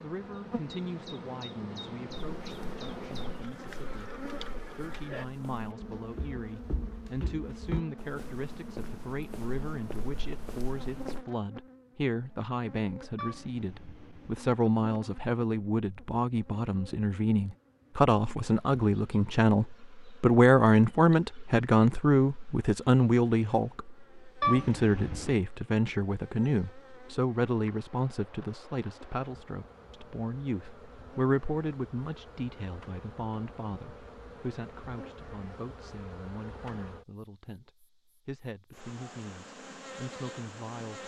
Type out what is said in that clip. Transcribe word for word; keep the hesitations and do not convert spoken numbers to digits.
The river continues to widen as we approach the junction of the Mississippi, thirty-nine miles below Erie, and to assume the characteristics of the great river into which it pours its blood. Here the high banks had receded, with several miles of heavily wooded, boggy bottoms intervening. Cut off was an ugly-looking channel, but where our informant had gone through with his unwieldy hulk, we considered it safe to venture with a canoe, so readily responsive to the slightest paddle stroke. Born youth were reported with much detail by the fond father, who sat crouched upon a boat sail in one corner of the little tent, his head between his knees, and smoking vile